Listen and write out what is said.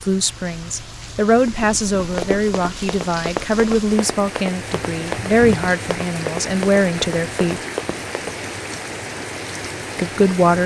Blue Springs. The road passes over a very rocky divide covered with loose volcanic debris, very hard for animals and wearing to their feet. Good water